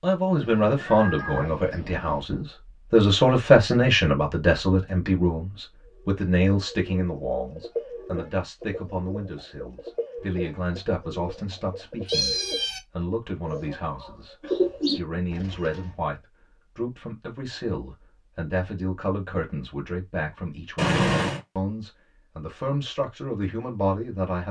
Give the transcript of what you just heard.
I've always been rather fond of going over empty houses. There's a sort of fascination about the desolate, empty rooms, with the nails sticking in the walls, and the dust thick upon the windowsills. Delia glanced up as Austin stopped speaking, and looked at one of these houses. Geraniums, red and white, drooped from every sill, and daffodil-colored curtains were draped back from each one. And the firm structure of the human body that I had